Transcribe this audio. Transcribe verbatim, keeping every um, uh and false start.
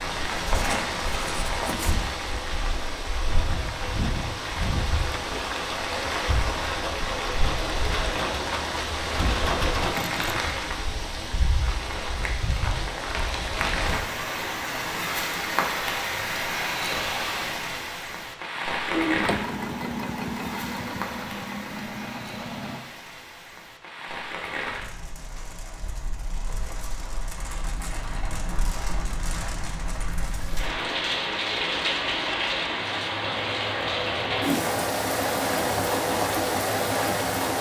(no speech)